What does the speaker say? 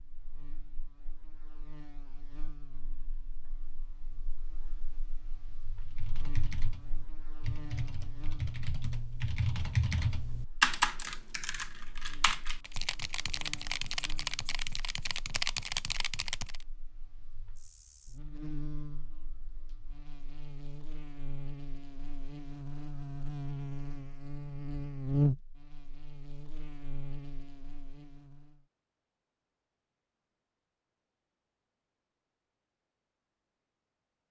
(no speech)